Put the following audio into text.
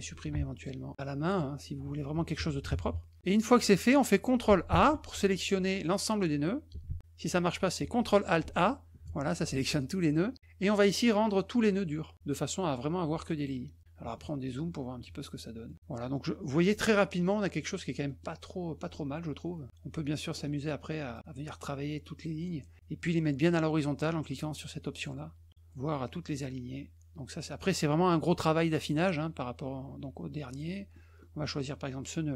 supprimer éventuellement à la main, hein, si vous voulez vraiment quelque chose de très propre. Et une fois que c'est fait, on fait CTRL-A pour sélectionner l'ensemble des nœuds. Si ça ne marche pas, c'est CTRL-ALT-A. Voilà, ça sélectionne tous les nœuds. Et on va ici rendre tous les nœuds durs, de façon à vraiment avoir que des lignes. Alors après on dézoome pour voir un petit peu ce que ça donne. Voilà, donc vous voyez très rapidement, on a quelque chose qui est quand même pas trop mal, je trouve. On peut bien sûr s'amuser après à venir travailler toutes les lignes, et puis les mettre bien à l'horizontale en cliquant sur cette option-là, voire à toutes les aligner. Donc ça, après c'est vraiment un gros travail d'affinage, hein, par rapport donc au dernier. On va choisir par exemple ce nœud